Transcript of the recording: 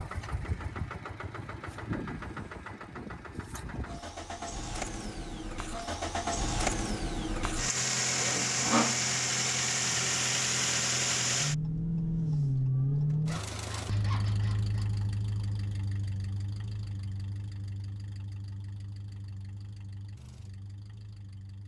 (no speech)